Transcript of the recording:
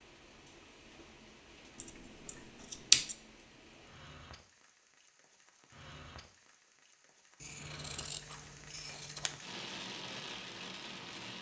(no speech)